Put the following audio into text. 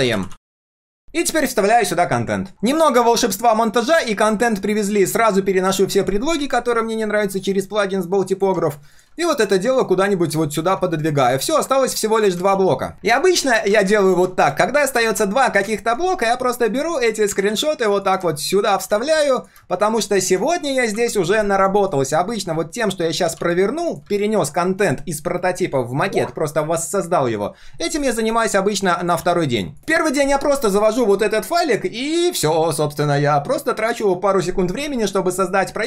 И теперь вставляю сюда контент. Немного волшебства монтажа и контент привезли. Сразу переношу все предлоги, которые мне не нравятся, через плагин с Ball-типограф. И вот это дело куда-нибудь вот сюда пододвигаю. Все, осталось всего лишь 2 блока. И обычно я делаю вот так. Когда остается 2 каких-то блока, я просто беру эти скриншоты вот так вот сюда вставляю. Потому что сегодня я здесь уже наработался. Обычно вот тем, что я сейчас проверну, перенес контент из прототипа в макет, просто воссоздал его. Этим я занимаюсь обычно на 2-й день. Первый день я просто завожу вот этот файлик и все, собственно, я просто трачу пару секунд времени, чтобы создать проект.